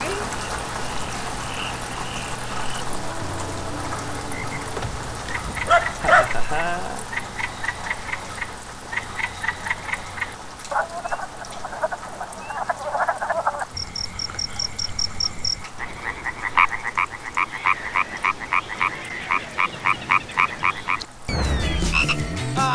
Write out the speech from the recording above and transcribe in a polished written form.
(no speech)